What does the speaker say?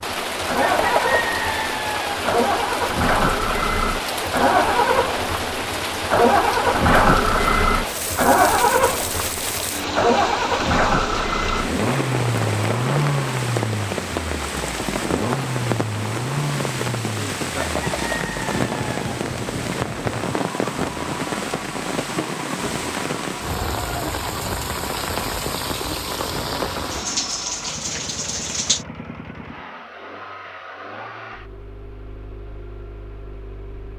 (no speech)